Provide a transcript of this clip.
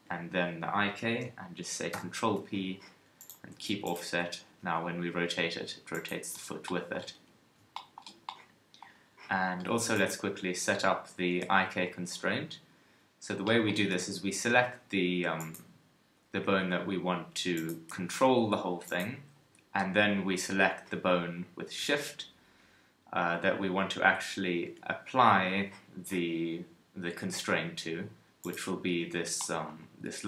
and then the IK, and just say Control P and keep offset. Now when we rotate it, it rotates the foot with it. And also let's quickly set up the IK constraint. So the way we do this is we select the bone that we want to control the whole thing, and then we select the bone with Shift that we want to actually apply the constraint to, which will be this